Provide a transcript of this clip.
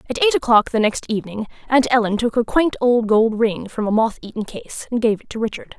At 8 o'clock the next evening, Aunt Ellen took a quaint old gold ring from a moth-eaten case and gave it to Richard.